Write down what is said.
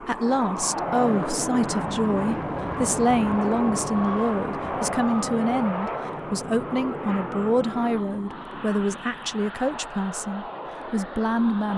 At last, oh, sight of joy! This lane, the longest in the world, was coming to an end, was opening on a broad high road where there was actually a coach passing. It was bland manner